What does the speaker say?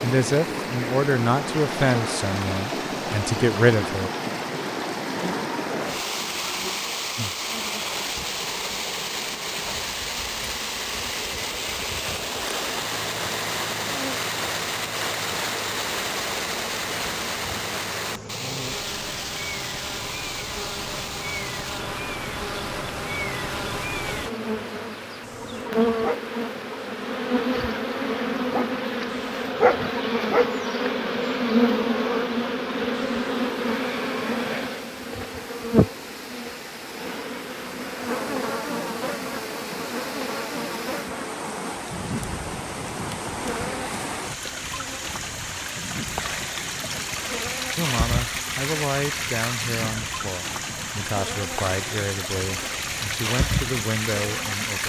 and as if in order not to offend someone and to get rid of her. Mama, I will lie down here on the floor, Natasha replied irritably, and she went to the window and opened it.